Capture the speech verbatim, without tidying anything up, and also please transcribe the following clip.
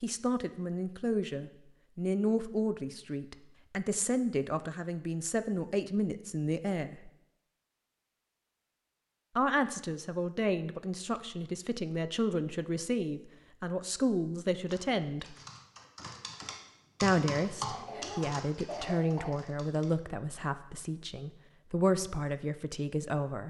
He started from an enclosure near North Audley Street and descended after having been seven or eight minutes in the air. Our ancestors have ordained what instruction it is fitting their children should receive, and what schools they should attend. Now, dearest, he added, turning toward her with a look that was half beseeching, the worst part of your fatigue is over.